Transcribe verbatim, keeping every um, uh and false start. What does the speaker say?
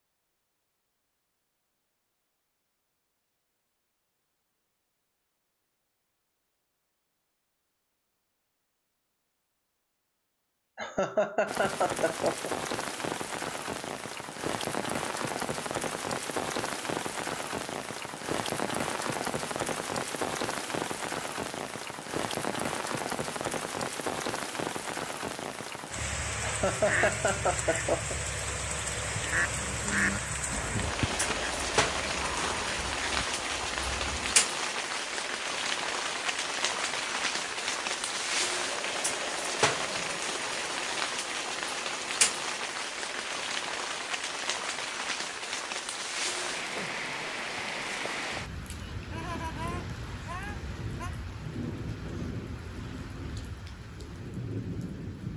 (no speech)